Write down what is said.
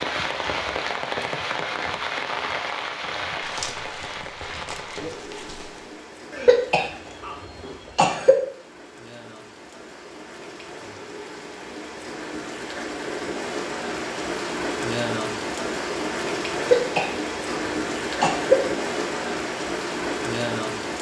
(no speech)